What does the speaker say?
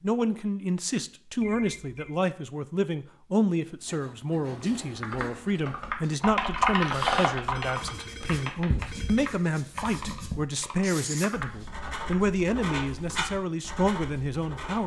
No one can insist too earnestly that life is worth living only if it serves moral duties and moral freedom, and is not determined by pleasures and absence of pain only. To make a man fight where despair is inevitable, and where the enemy is necessarily stronger than his own power,